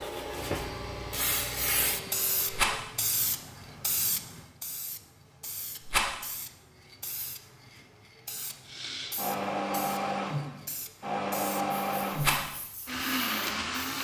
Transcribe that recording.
(no speech)